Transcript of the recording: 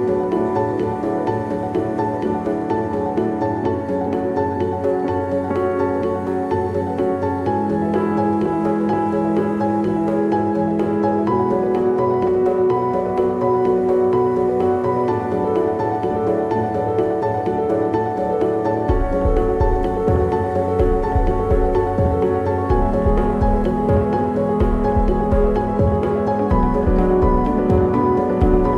(no speech)